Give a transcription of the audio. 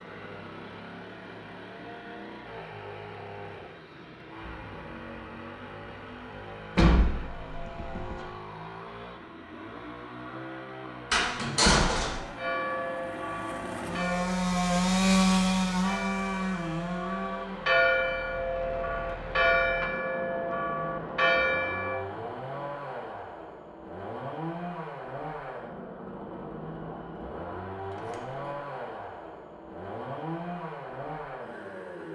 (no speech)